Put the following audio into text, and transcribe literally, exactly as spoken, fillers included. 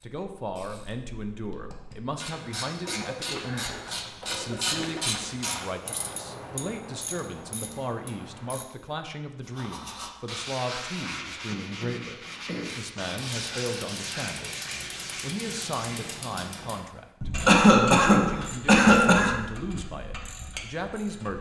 To go far and to endure, it must have behind it an ethical impulse, a sincerely conceived righteousness. The late disturbance in the Far East marked the clashing of the dreams, for the Slav too is dreaming greatly. This man has failed to understand it. When he has signed a time contract, the changing conditions cause him to lose by it. The Japanese merchant